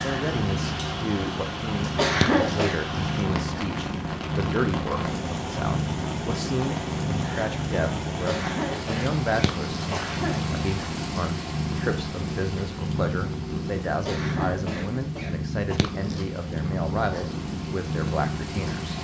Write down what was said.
Their readiness to do what came later in King's speech, the dirty work of the South, was seen in the tragic death of Rosey, when young bachelors embarking on trips of business or pleasure, they dazzled the eyes of the women and excited the envy of their male rivals with their black retainers.